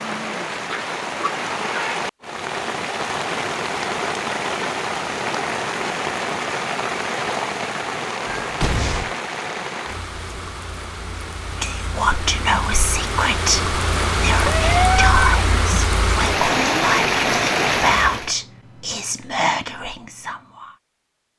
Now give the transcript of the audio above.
(no speech)